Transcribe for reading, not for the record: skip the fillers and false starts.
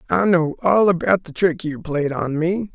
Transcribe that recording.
I know all about the trick you played on me.